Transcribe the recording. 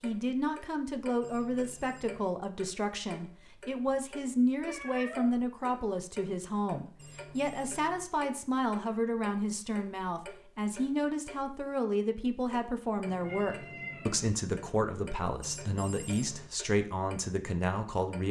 He did not come to gloat over the spectacle of destruction. It was his nearest way from the necropolis to his home. Yet a satisfied smile hovered around his stern mouth as he noticed how thoroughly the people had performed their work. Looks into the court of the palace, and on the east, straight on to the canal called Rio